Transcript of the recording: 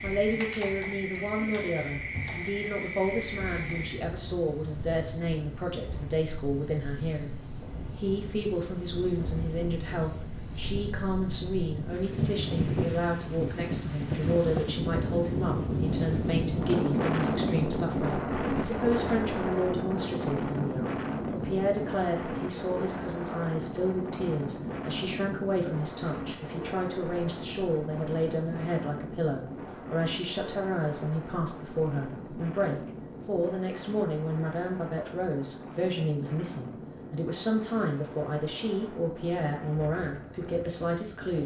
My lady declared with neither one nor the other. Indeed, not the boldest man whom she ever saw would have dared to name the project of a day school within her hearing. He, feeble from his wounds and his injured health, she, calm and serene, only petitioning to be allowed to walk next to him in order that she might hold him up when he turned faint and giddy from his extreme suffering. I suppose Frenchmen are more demonstrative than we are, for Pierre declared that he saw his cousin's eyes fill with tears as she shrank away from his touch if he tried to arrange the shawl they had laid on her head like a pillow, or as she shut her eyes when he passed before her, and break, for the next morning when Madame Babette rose, Virginie was missing, and it was some time before either she or Pierre or Morin could get the slightest clue